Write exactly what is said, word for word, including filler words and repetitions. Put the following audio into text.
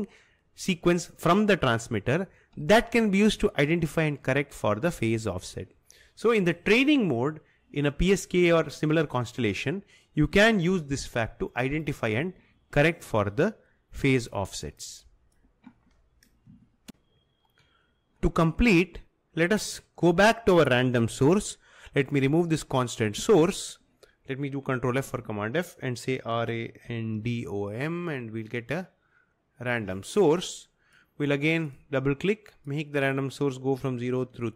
sequence from the transmitter that can be used to identify and correct for the phase offset. So in the training mode, in a P S K or similar constellation, you can use this fact to identify and correct for the phase offsets. To complete, let us go back to our random source. Let me remove this constant source. Let me do Control F for Command F and say R A N D O M, and we'll get a random source. We'll again double click, make the random source go from zero through